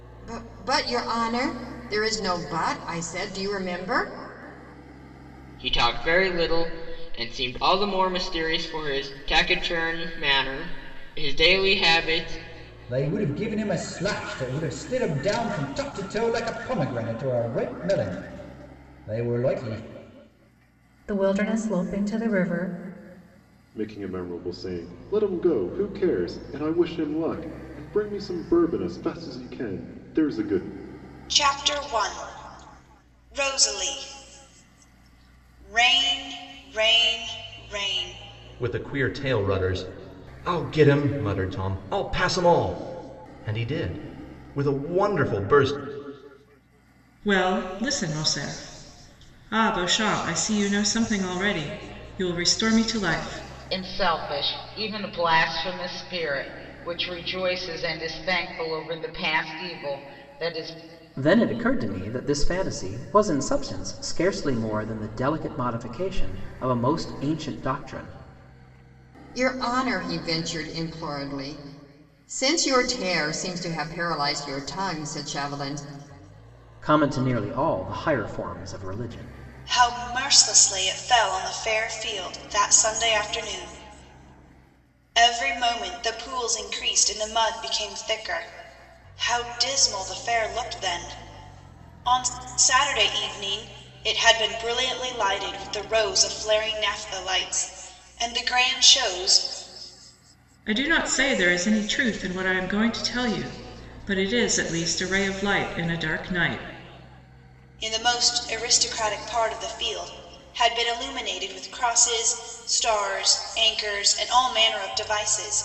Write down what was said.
But, Your Honor, there is no but, I said. Do you remember? He talked very little and seemed all the more mysterious for his taciturn manner, his daily habits. They would have given him a slash that would have slid him down from top to toe like a pomegranate or a ripe melon. They were likely. The wilderness sloping to the river. Making a memorable saying, "Let him go, who cares? And I wish him luck. And bring me some bourbon as fast as you can. There's a good one." Chapter 1. Rosalie. Rain, rain, rain. With the queer tail rudders. "I'll get him," muttered Tom. "I'll pass 'em all." And he did, with a wonderful burst. "Well, listen, Morcerf. Ah, Beauchamp, I see you know something already. You will restore me to life." "In selfish, even a blasphemous spirit, which rejoices and is thankful over the past evil that is..." Then it occurred to me that this fantasy was in substance scarcely more than the delicate modification of a most ancient doctrine. "Your Honor," he ventured imploringly. "Since your terror seems to have paralyzed your tongue," said Chauvelin. Common to nearly all the higher forms of religion. How mercilessly it fell on the fair field that Sunday afternoon. Every moment the pools increased and the mud became thicker. How dismal the fair looked then! On Saturday evening it had been brilliantly lighted with the rows of flaring naphtha lights, and the grand shows. I do not say there is any truth in what I am going to tell you, but it is at least a ray of light in a dark night. In the most aristocratic part of the field had been illuminated with crosses, stars, anchors, and all manner of devices.